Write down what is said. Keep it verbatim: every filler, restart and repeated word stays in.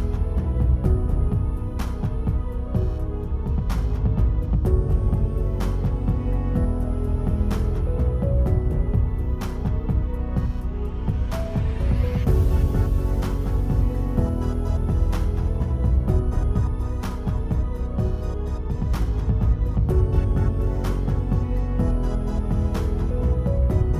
(no speech)